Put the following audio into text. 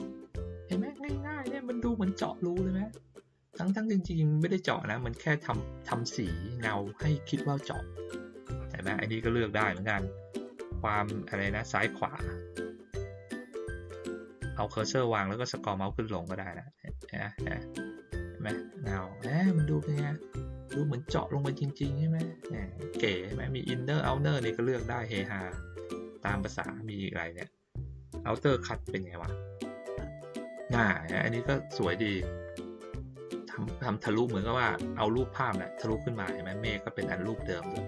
เห็นไหมง่ายๆเนี่ยมันดูเหมือนเจาะรูเลยไหมทั้งจริงๆไม่ได้เจาะนะมันแค่ทำสีเงาให้คิดว่าเจาะเห็นไหมอันนี้ก็เลือกได้เหมือนกันความอะไรนะซ้ายขวาเอาเคอร์เซอร์วางแล้วก็สกอร์เมาส์ขึ้นลงก็ได้นะเห็นไหมเงามันดูเป็นไงดูเหมือนเจาะลงไปจริงๆใช่ไหมเก๋ไหมมีอินเนอร์เอาเนอร์นี่ก็เลือกได้เฮฮาตามภาษามีอะไรเนี่ยเอาเตอร์คัทเป็นไงวะอันนี้ก็สวยดีทำทะลุเหมือนกับว่าเอารูปภาพเนี่ยทะลุขึ้นมาเห็นไหมเมฆก็เป็นอันรูปเดิมเลย